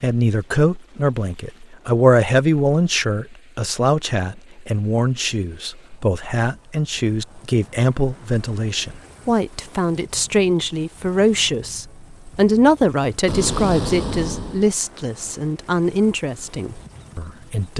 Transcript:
had neither coat nor blanket. I wore a heavy woolen shirt, a slouch hat, and worn shoes. Both hat and shoes gave ample ventilation. White found it strangely ferocious, and another writer describes it as listless and uninteresting.